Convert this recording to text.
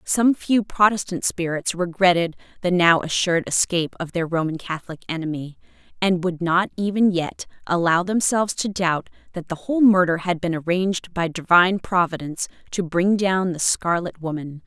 Some few Protestant spirits regretted the now assured escape of their Roman Catholic enemy, and would not even yet allow themselves to doubt that the whole murder had been arranged by divine providence to bring down the Scarlet Woman.